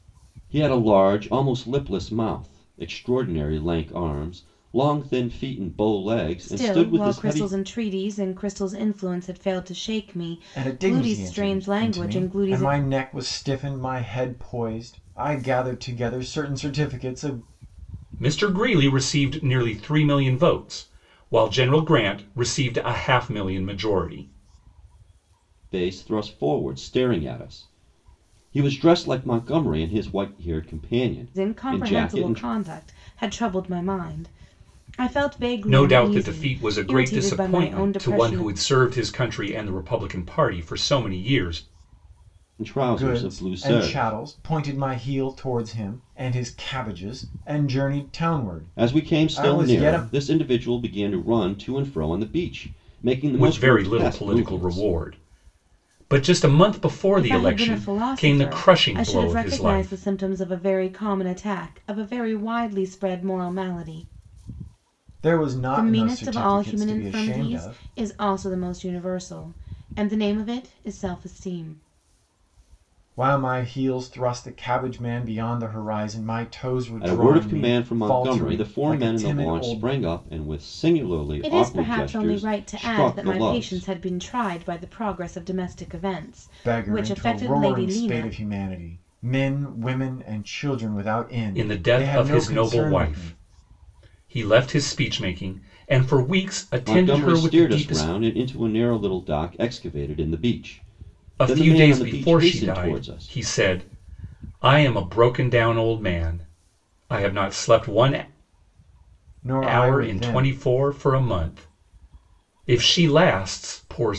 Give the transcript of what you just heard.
He had a large, almost lipless mouth, extraordinary lank arms, long thin feet and bow legs, and stood with his Crystal's entreaties and Crystal's influence had failed to shake me, Gloody's strange language and Gloody's... And my neck was stiffened, my head poised. I gathered together certain certificates of... Mr. Greeley received nearly 3 million votes, while General Grant received a 500,000 majority. Face thrust forward, staring at us. He was dressed like Montgomery and his white-haired companion. His incomprehensible conduct had troubled my mind. I felt vaguely no doubt that defeat was a great disappointment to one who had served his country and the Republican Party for so many years. Trousers of blue serge and chattels, pointed my heel towards him and his cabbages, and journeyed townward. As we came still nearer, this individual began to run to and fro on the beach, making the most very little political reward. But just a month before the election came the crushing blow of his life. I should have recognized the symptoms of a very common attack, of a very widely spread moral malady. There was not the meanest of all human infirmities is also the most universal, and the name of it is self-esteem. While my heels thrust the cabbage man beyond the horizon, my toes were drawing me. At a word of command from Montgomery, the 4 men in the launch sprang up and with singularly awkward gestures struck the light. It is perhaps only right to add that my patience had been tried by the progress of domestic events, which affected Lady Lena. Spate of humanity, men, women, and children without end. In the death of his noble wife, he left his speech-making and for weeks attended her with the deepest... Montgomery steered us round and into a narrow little dock excavated in the beach. A few days before she died, he said, "I am a broken-down old man. I have not slept 1 hour in 24 for a month. If she lasts, poor